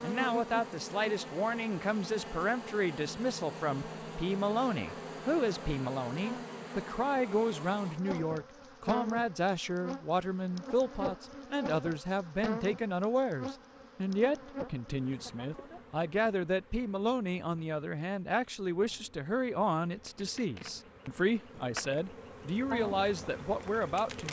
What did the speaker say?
And now, without the slightest warning, comes this peremptory dismissal from P. Maloney. Who is P. Maloney? The cry goes round New York. Comrades Asher, Waterman, Philpotts, and others have been taken unawares. And yet, continued Smith, I gather that P. Maloney, on the other hand, actually wishes to hurry on its decease. Humphrey, I said, do you realize that what we're about to